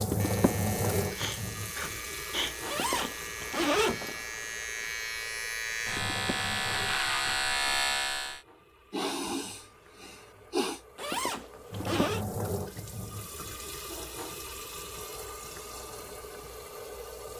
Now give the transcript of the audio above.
(no speech)